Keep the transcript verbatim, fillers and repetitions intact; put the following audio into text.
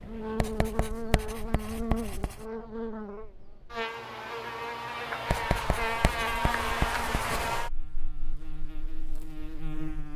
(no speech)